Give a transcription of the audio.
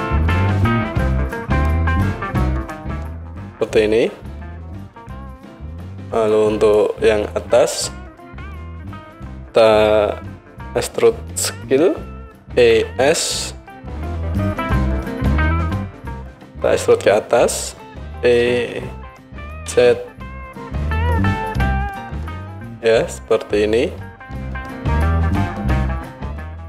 seperti ini. Lalu untuk yang atas kita extrude skill ES, kita extrude ke atas EZ ya, seperti ini.